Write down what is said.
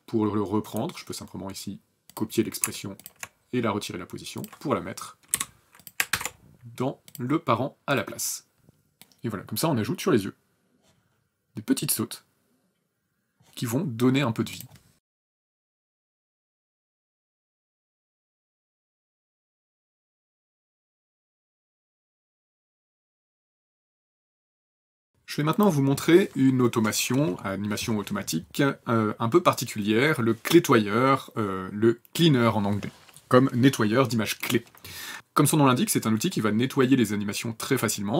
Pour le reprendre, je peux simplement ici copier l'expression et la retirer de la position pour la mettre dans le parent à la place. Et voilà, comme ça on ajoute sur les yeux des petites sautes qui vont donner un peu de vie. Je vais maintenant vous montrer une animation automatique un peu particulière, le clétoyeur, le cleaner en anglais, comme nettoyeur d'images clés. Comme son nom l'indique, c'est un outil qui va nettoyer les animations très facilement.